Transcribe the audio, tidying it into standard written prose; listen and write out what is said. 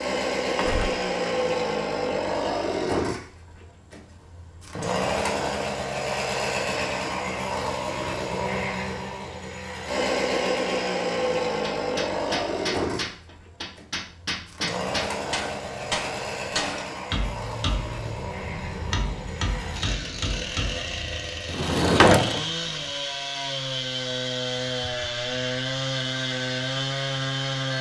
(no speech)